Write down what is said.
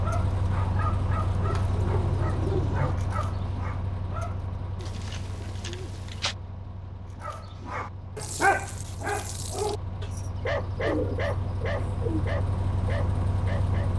(no speech)